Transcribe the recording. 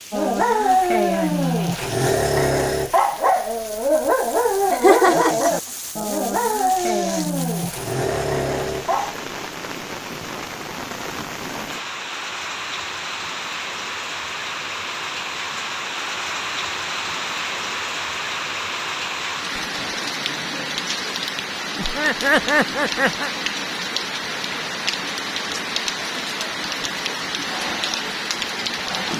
Okay, honey. Okay, honey.